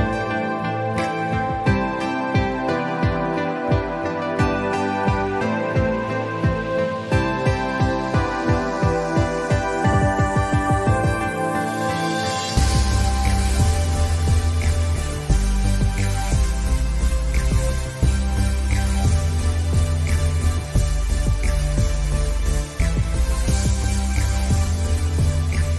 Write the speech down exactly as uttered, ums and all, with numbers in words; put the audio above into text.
(no speech)